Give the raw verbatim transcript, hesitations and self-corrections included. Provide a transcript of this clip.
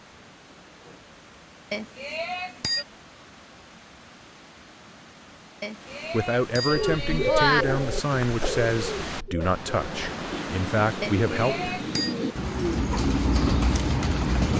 Without ever attempting to tear down the sign which says, "Do not touch." In fact, we have helped